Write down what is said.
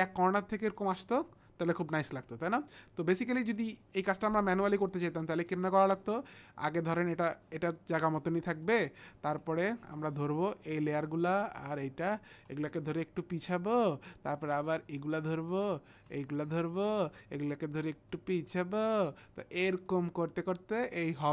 এক কর্নার থেকে এরকম আসতো তাহলে খুব নাইস লাগতো, তাই না? তো বেসিক্যালি যদি এই কাজটা আমরা ম্যানুয়ালি করতে চাইতাম তাহলে কেমন করা লাগতো, আগে ধরেন এটা জায়গা মতনই থাকবে, তারপরে আমরা ধরবো এই লেয়ারগুলা আর এগুলাকে ধরে একটু পিছাবো, তারপরে আবার এইগুলা ধরবো এগুলাকে ধরে একটু পিছাবো, তো এরকম করতে করতে এই